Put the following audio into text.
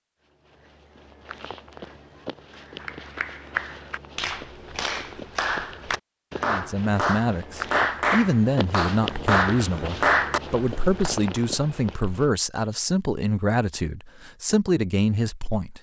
Science and mathematics. Even then he would not become reasonable, but would purposely do something perverse out of simple ingratitude, simply to gain his point.